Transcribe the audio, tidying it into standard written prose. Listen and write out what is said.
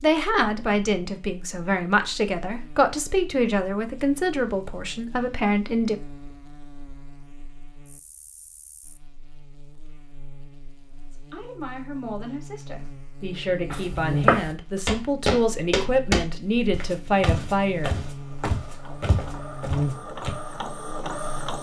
They had, by dint of being so very much together, got to speak to each other with a considerable portion of apparent indifference. I admire her more than her sister. Be sure to keep on hand the simple tools and equipment needed to fight a fire.